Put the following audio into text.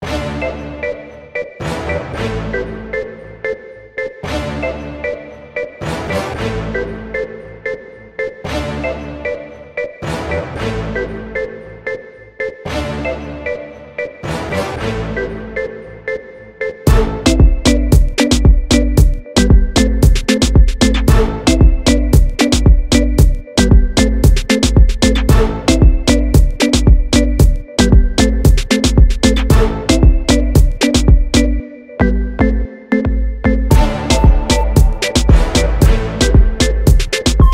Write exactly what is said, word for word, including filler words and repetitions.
(no speech)